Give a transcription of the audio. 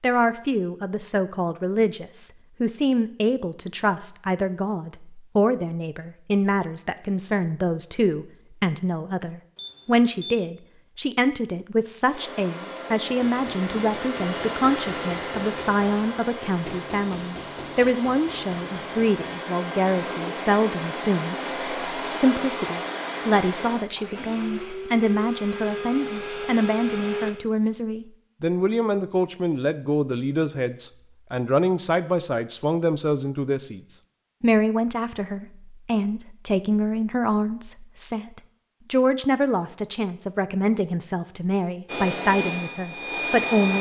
There are few of the so called religious who seem able to trust either God or their neighbor in matters that concern those two and no other. When she did, she entered it with such aids as she imagined to represent the consciousness of the scion of a county family. There is one show of breeding vulgarity seldom assumes: simplicity. Letty saw that she was going, and imagined her offended and abandoning her to her misery. Then William and the coachman let go the leaders' heads, and running side by side swung themselves into their seats. Mary went after her, and, taking her in her arms, said. George never lost a chance of recommending himself to Mary by siding with her, but only